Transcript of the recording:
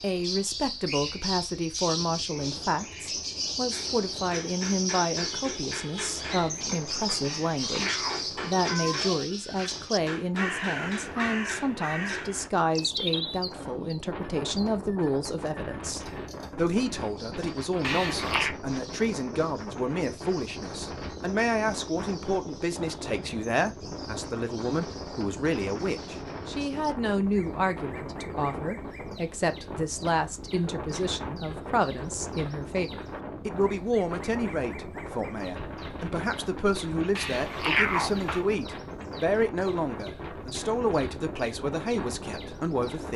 A respectable capacity for marshalling facts was fortified in him by a copiousness of impressive language that made juries as clay in his hands and sometimes disguised a doubtful interpretation of the rules of evidence. Though he told her that it was all nonsense and that trees and gardens were mere foolishness. "And may I ask what important business takes you there?" asked the little woman, who was really a witch. She had no new argument to offer, except this last interposition of Providence in her favor. "It will be warm at any rate," thought Maya, "and perhaps the person who lives there will give me something to eat." Bear it no longer, and stole away to the place where the hay was kept and wove a